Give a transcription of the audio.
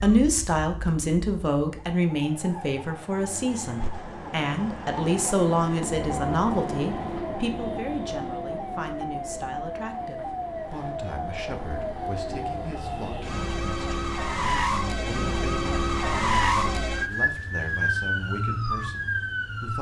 A new style comes into vogue and remains in favor for a season, and, at least so long as it is a novelty, people very generally find the new style attractive. One time a shepherd was taking his flock to pasture, left there by some wicked person.